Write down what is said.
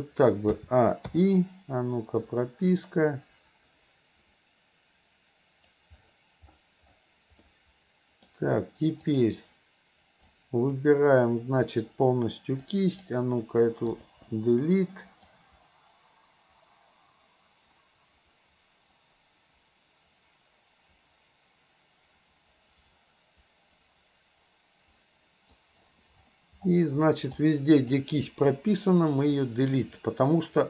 Так бы, АИ, ну-ка, прописка. Так, теперь выбираем, значит, полностью кисть. Ну-ка, эту delete. И, значит, везде, где кисть прописана, мы ее delete, потому что